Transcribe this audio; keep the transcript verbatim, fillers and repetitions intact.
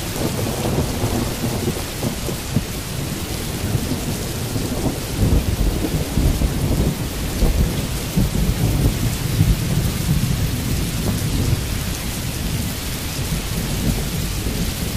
(no speech)